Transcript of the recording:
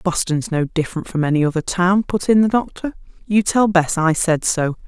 Boston's no different from any other town, put in the doctor. You tell Bess I said so.